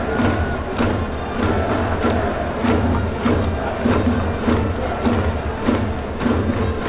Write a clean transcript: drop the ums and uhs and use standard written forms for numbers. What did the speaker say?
(no speech)